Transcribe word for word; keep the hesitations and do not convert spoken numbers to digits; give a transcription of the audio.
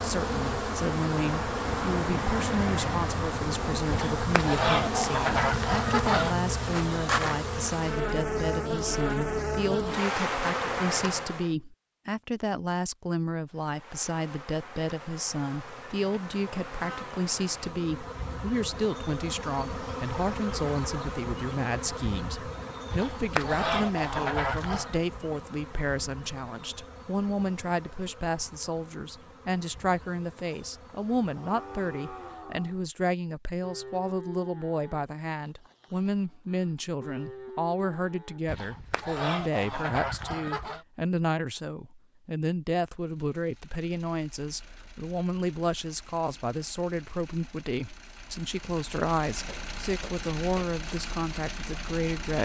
"Certainly," said Moraine. "You will be personally responsible for this prisoner to the Committee of Public Safety." After that last glimmer of life beside the death bed of his son, the old Duke had practically ceased to be. After that last glimmer of life beside the death bed of his son, the old Duke had practically ceased to be. "We are still twenty strong, and heart and soul in sympathy with your mad schemes. No figure wrapped in a mantle will from this day forth leave Paris unchallenged." One woman tried to push past the soldiers, and to strike her in the face, a woman, not thirty, and who was dragging a pale, squalid little boy by the hand. Women, men, children, all were herded together, for one day, perhaps two, and a night or so, and then death would obliterate the petty annoyances, the womanly blushes caused by this sordid propinquity. And she closed her eyes, sick with the horror of this contact with the created dread.